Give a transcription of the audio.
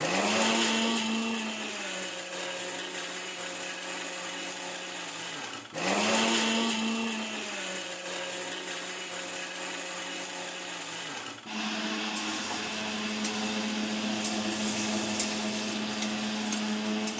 (no speech)